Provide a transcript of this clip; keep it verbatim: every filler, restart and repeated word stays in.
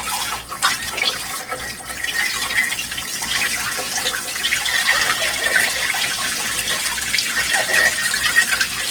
(no speech)